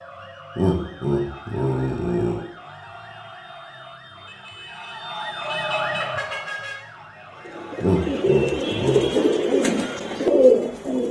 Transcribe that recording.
(no speech)